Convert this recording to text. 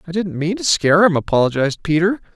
I didn't mean to scare him, apologized Peter.